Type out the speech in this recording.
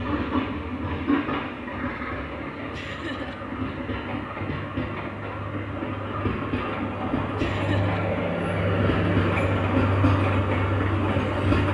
(no speech)